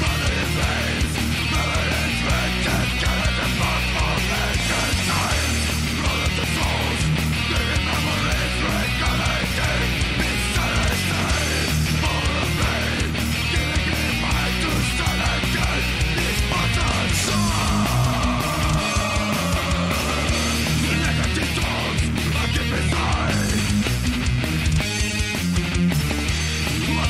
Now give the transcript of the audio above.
(no speech)